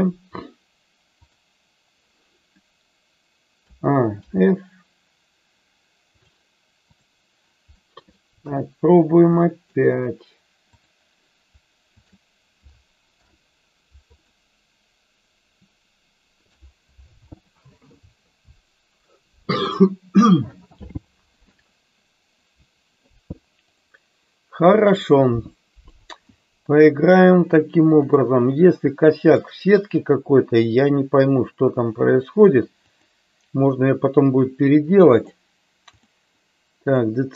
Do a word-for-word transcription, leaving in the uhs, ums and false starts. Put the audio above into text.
А, F. Так, пробуем опять. Хорошо. Поиграем таким образом. Если косяк в сетке какой-то, я не пойму, что там происходит. Можно я потом будет переделать. Так,